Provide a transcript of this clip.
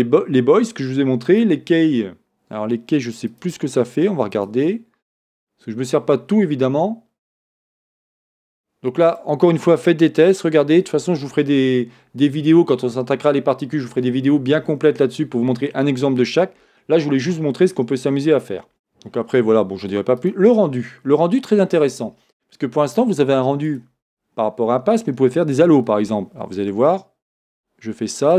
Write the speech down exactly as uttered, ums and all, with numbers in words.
Les, bo les boys que je vous ai montré, les quais. Alors les quais, je sais plus ce que ça fait, on va regarder. Parce que je ne me sers pas de tout, évidemment. Donc là, encore une fois, faites des tests, regardez. De toute façon, je vous ferai des, des vidéos, quand on s'attaquera à les particules, je vous ferai des vidéos bien complètes là-dessus pour vous montrer un exemple de chaque. Là, je voulais juste vous montrer ce qu'on peut s'amuser à faire. Donc après, voilà, bon, je ne dirai pas plus. Le rendu. Le rendu, très intéressant. Parce que pour l'instant, vous avez un rendu par rapport à un pass, mais vous pouvez faire des halos, par exemple. Alors, vous allez voir, je fais ça.